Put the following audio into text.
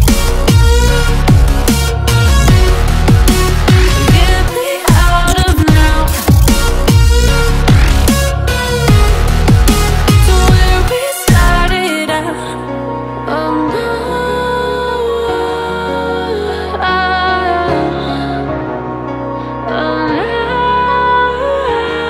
(no speech)